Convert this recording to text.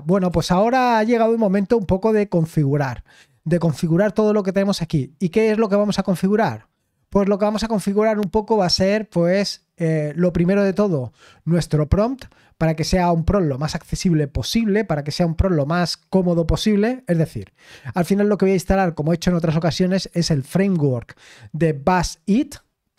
Bueno, pues ahora ha llegado el momento un poco de configurar todo lo que tenemos aquí. ¿Y qué es lo que vamos a configurar? Pues lo que vamos a configurar un poco va a ser, pues, lo primero de todo, nuestro prompt, para que sea un prompt lo más accesible posible, para que sea un prompt lo más cómodo posible. Es decir, al final lo que voy a instalar, como he hecho en otras ocasiones, es el framework de BuzzIt,